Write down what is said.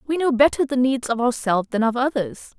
We know better the needs of ourselves than of others.